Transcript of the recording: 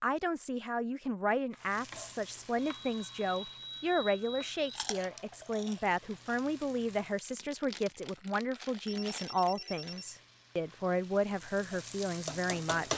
I don't see how you can write and act such splendid things, Jo. You're a regular Shakespeare, exclaimed Beth, who firmly believed that her sisters were gifted with wonderful genius in all things. For it would have hurt her feelings very much.